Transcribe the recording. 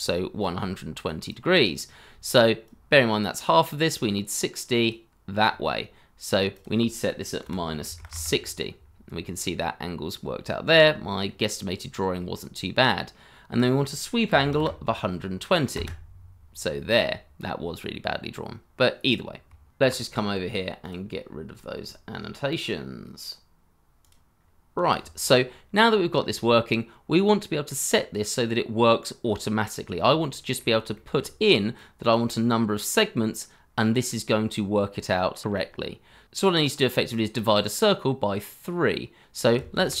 so 120 degrees. So bear in mind that's half of this, we need 60 that way. So we need to set this at minus 60. And we can see that angle's worked out there. My guesstimated drawing wasn't too bad. And then we want a sweep angle of 120. So there, that was really badly drawn. But either way, let's just come over here and get rid of those annotations. Right, so now that we've got this working, we want to be able to set this so that it works automatically. I want to just be able to put in that I want a number of segments, and this is going to work it out correctly. So what I need to do effectively is divide a circle by 3. So let's